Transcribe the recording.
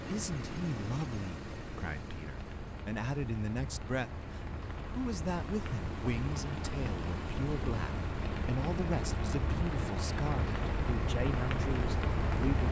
"Isn't he lovely?" cried Peter, and added in the next breath, "Who is that with him? Wings and tail were pure black, and all the rest was a beautiful scarlet." "Blue Jay Andrews, Bluebell